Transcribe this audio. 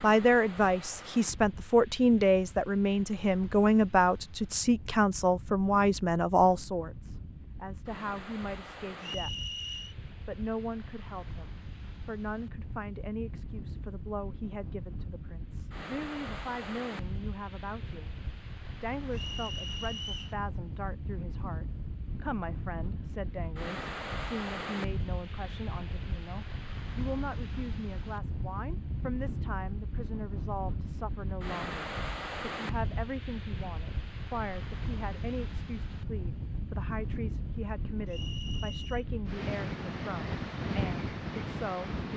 By their advice he spent the 14 days that remained to him going about to seek counsel from wise men of all sorts, as to how he might escape death. But no one could help him, for none could find any excuse for the blow he had given to the prince. Really the 5 million you have about you. Danglars felt a dreadful spasm dart through his heart. "Come, my friend," said Danglars, seeing that he made no impression on Peppino, "you will not refuse me a glass of wine?" From this time the prisoner resolved to suffer no longer, but to have everything he wanted. Inquired if he had any excuse to plead for the high treason he had committed by striking the heir to the throne, and, if so,